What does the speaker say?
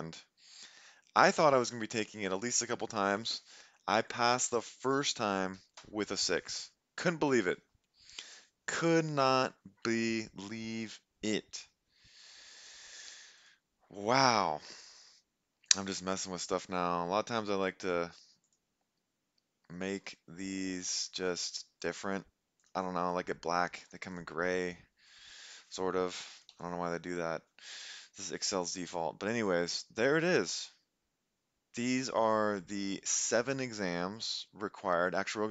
I thought I was going to be taking it at least a couple times. I passed the first time with a 6. Couldn't believe it. Could not believe it. Wow. I'm just messing with stuff now. A lot of times I like to make these just different. I don't know, I like it black. They come in gray, sort of. I don't know why they do that. This is Excel's default. But anyways, there it is. These are the 7 exams required, actual